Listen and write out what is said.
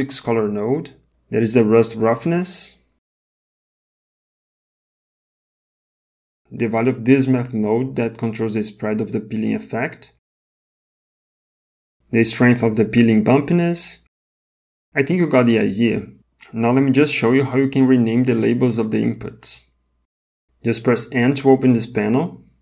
fix color node. There is the rust roughness. The value of this math node that controls the spread of the peeling effect. The strength of the peeling bumpiness. I think you got the idea. Now let me just show you how you can rename the labels of the inputs. Just press N to open this panel.